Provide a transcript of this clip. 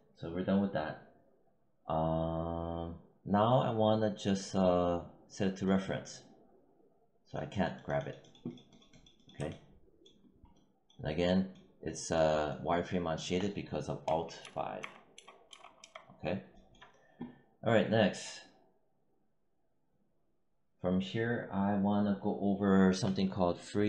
So we're done with that. Now I want to just set it to reference, so I can't grab it. Okay. And again, it's wireframe unshaded because of Alt 5. Okay. All right, next. From here, I want to go over something called free